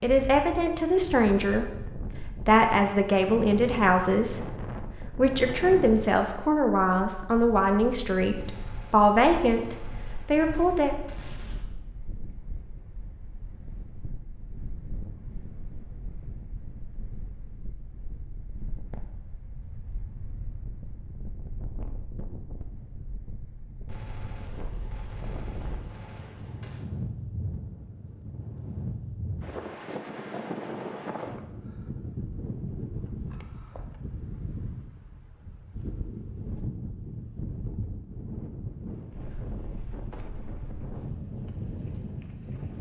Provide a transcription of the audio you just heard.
It is evident to the stranger that as the gable-ended houses, which obtrude themselves cornerwise on the widening street, fall vacant, they are pulled down.